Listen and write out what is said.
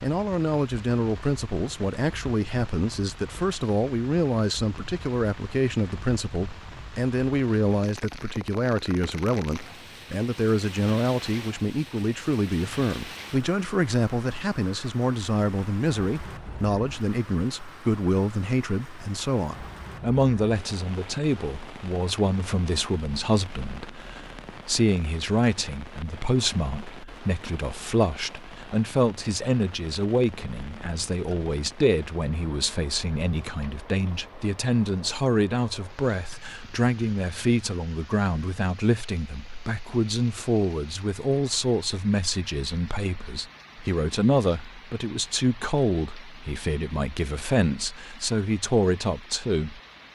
In all our knowledge of general principles, what actually happens is that first of all we realize some particular application of the principle, and then we realize that the particularity is irrelevant, and that there is a generality which may equally truly be affirmed. We judge, for example, that happiness is more desirable than misery, knowledge than ignorance, goodwill than hatred, and so on. Among the letters on the table was one from this woman's husband. Seeing his writing and the postmark, Nekhludoff flushed and felt his energies awakening, as they always did when he was facing any kind of danger. The attendants hurried out of breath, dragging their feet along the ground without lifting them, backwards and forwards with all sorts of messages and papers. He wrote another, but it was too cold. He feared it might give offence, so he tore it up too.